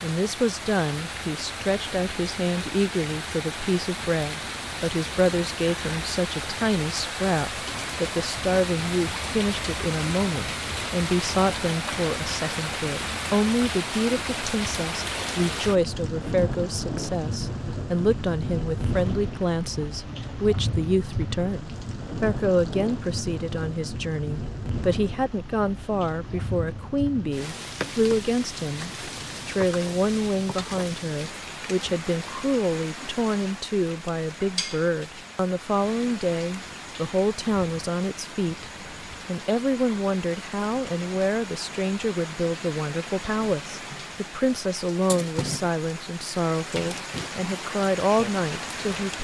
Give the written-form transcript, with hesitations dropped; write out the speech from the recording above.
When this was done, he stretched out his hand eagerly for the piece of bread, but his brothers gave him such a tiny scrap that the starving youth finished it in a moment, and besought them for a second bit. Only the beautiful princess rejoiced over Fergo's success, and looked on him with friendly glances, which the youth returned. Fergo again proceeded on his journey, but he hadn't gone far before a queen bee flew against him, trailing one wing behind her, which had been cruelly torn in two by a big bird. On the following day, the whole town was on its feet, and everyone wondered how and where the stranger would build the wonderful palace. The princess alone was silent and sorrowful, and had cried all night till her